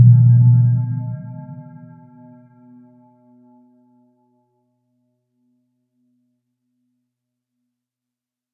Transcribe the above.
(no speech)